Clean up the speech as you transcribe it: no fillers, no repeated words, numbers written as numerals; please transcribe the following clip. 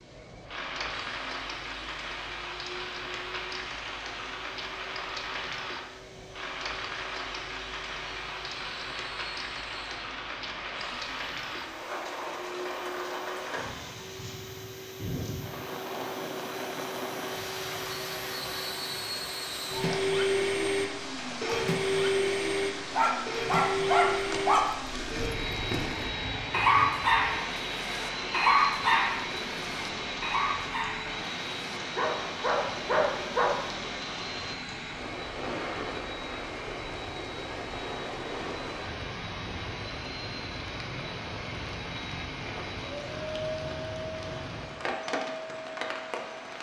(no speech)